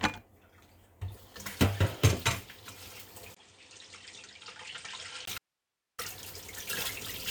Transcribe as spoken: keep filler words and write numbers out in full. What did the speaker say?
(no speech)